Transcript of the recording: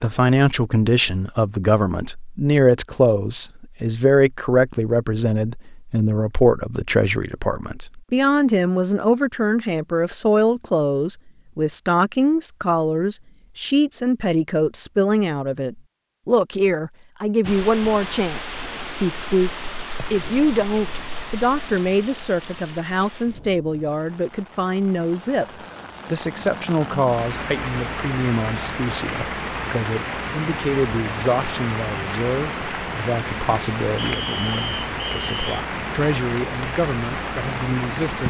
The financial condition of the government near its close is very correctly represented in the report of the Treasury Department. Beyond him was an overturned hamper of soiled clothes with stockings, collars, sheets, and petticoats spilling out of it. "Look here, I give you one more chance," he squeaked. "If you don't..." The doctor made the circuit of the house and stable yard, but could find no Zip. This exceptional cause heightened the premium on Specia because it indicated the exhaustion of our reserve without the possibility of renewing the supply. Treasury and the government that had been resisting